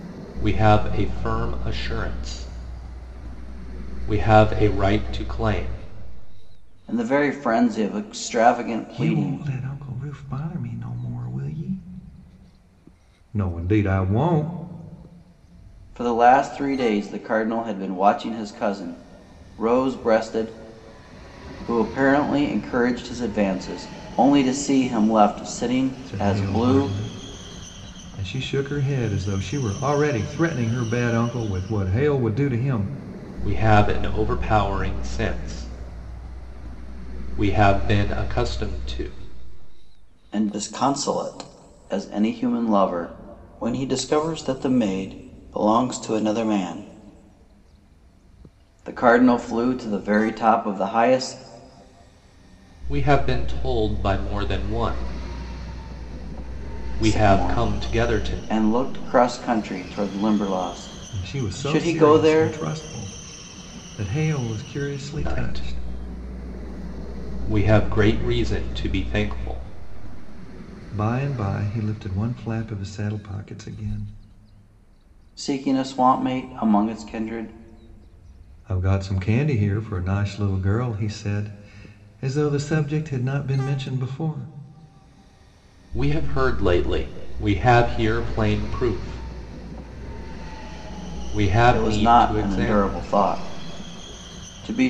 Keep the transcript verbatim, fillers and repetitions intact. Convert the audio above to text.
We have a firm assurance. We have a right to claim. In the very frenzy of extravagant pleading. You won't let Uncle Roof bother me no more, will ye? No, indeed I won't. For the last three days the Cardinal had been watching his cousin, rose-breasted, who apparently encouraged his advances, only to see him left sitting as blue. And she shook her head as though she were already threatening her bad uncle with what Hale would do to him. We have an overpowering sense. We have been accustomed to. And disconsolate as any human lover when he discovers that the maid belongs to another man. The Cardinal flew to the very top of the highest. We have been told by more than one. We have come together to and looked across country toward the Limberlost. And she was so Should he go there? And trustful that Hale was curiously Night. touched. We have great reason to be thankful. By and by, he lifted one flap of his saddle pockets again. Seeking a swamp mate among its kindred. I've got some candy here for a nice little girl, he said, as though the subject had not been mentioned before. We have heard lately. We have here plain proof. We have It was not an endurable thought. To be